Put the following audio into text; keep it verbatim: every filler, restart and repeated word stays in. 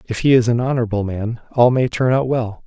If he is an honorable man, all may turn out well.